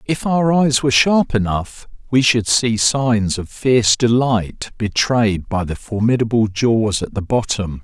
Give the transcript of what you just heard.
If our eyes were sharp enough, we should see signs of fierce delight betrayed by the formidable jaws at the bottom.